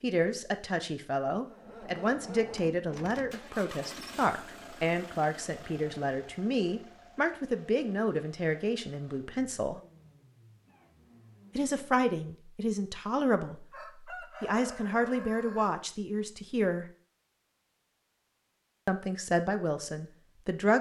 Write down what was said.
Peters, a touchy fellow, at once dictated a letter of protest to Clark, and Clark sent Peters' letter to me, marked with a big note of interrogation in blue pencil. "It is affrighting. It is intolerable. The eyes can hardly bear to watch, the ears to hear." Something said by Wilson, the drug